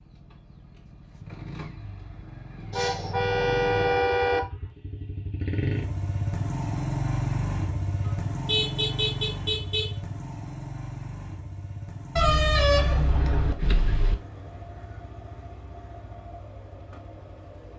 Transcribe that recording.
(no speech)